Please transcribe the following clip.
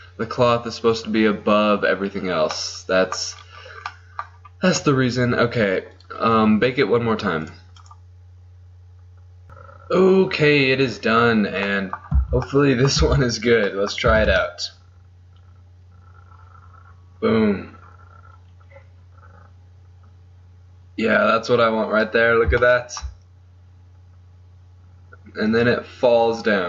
The cloth is supposed to be above everything else. That's the reason. Okay, bake it one more time. Okay, it is done, and hopefully this one is good. Let's try it out. Boom. Yeah, that's what I want right there. Look at that. And then it falls down.